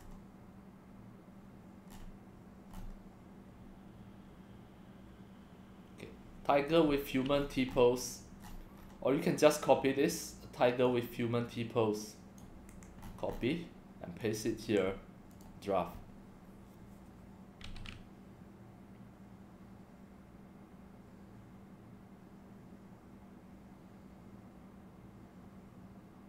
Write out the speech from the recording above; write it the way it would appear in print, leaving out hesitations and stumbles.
Okay, tiger with human T-pose. Or you can just copy this, tiger with human T-pose. Copy and paste it here, draft.